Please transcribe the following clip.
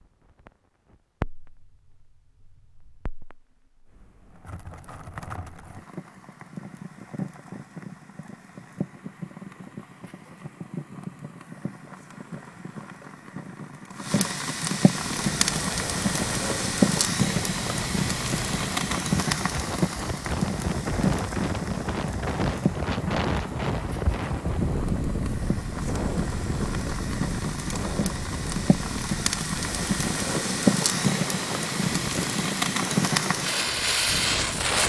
(no speech)